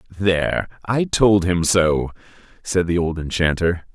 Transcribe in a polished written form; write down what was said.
"There, I told him so," said the old enchanter.